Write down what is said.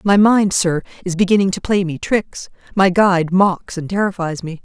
My mind, sir, is beginning to play me tricks. My guide mocks and terrifies me.